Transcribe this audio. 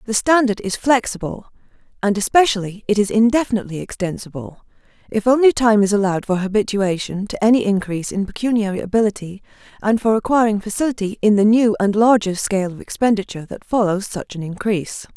The standard is flexible, and especially it is indefinitely extensible. If only time is allowed for habituation to any increase in pecuniary ability and for acquiring facility in the new and larger scale of expenditure that follows such an increase.